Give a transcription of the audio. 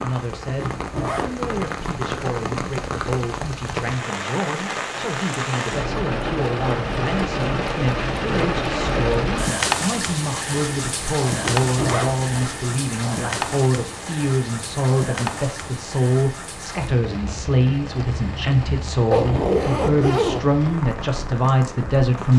Another said, "The more he destroyed and break the bowl which he drank and roared, so he became the vessel and pure water cleansing, and courage destroyed. Mighty Mahmoud with his full world of all misbelieving and black horde of fears and sorrow that infest the soul, scatters and slays with its enchanted sword, an urban strome that just divides the desert from